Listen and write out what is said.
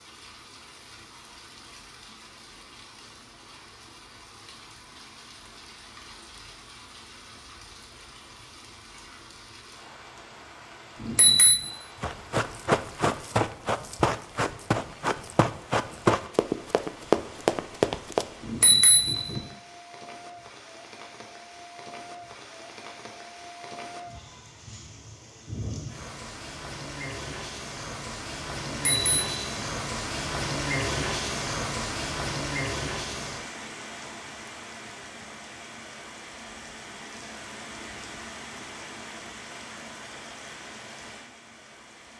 (no speech)